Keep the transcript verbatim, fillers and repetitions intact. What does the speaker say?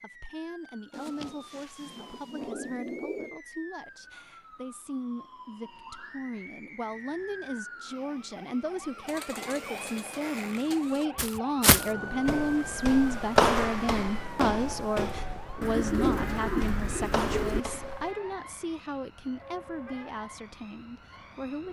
of Pan and the elemental forces the public has heard a little too much. They seem Victorian, while London is Georgian, and those who care for the Earth with sincerity may wait long ere the pendulum swings back to her again. Was, or was not, happy in her second choice. I do not see how it can ever be ascertained, for who would